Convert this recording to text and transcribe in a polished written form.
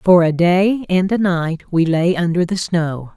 For a day and a night we lay under the snow.